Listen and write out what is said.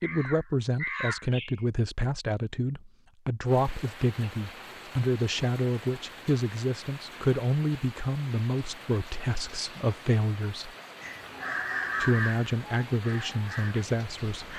It would represent, as connected with his past attitude, a drop of dignity, under the shadow of which his existence could only become the most grotesque of failures. To imagine aggravations and disasters